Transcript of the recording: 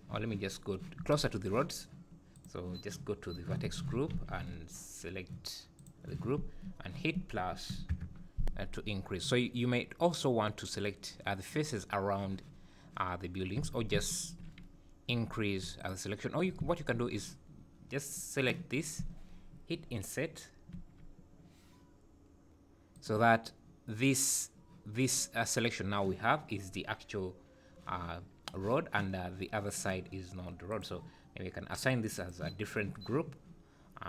or let me just go closer to the rods. So just go to the vertex group and select the group and hit plus to increase. So you may also want to select the faces around the buildings, or just increase the selection. Or what you can do is just select this, hit insert, so that this selection now we have is the actual road, and the other side is not the road. So maybe we can assign this as a different group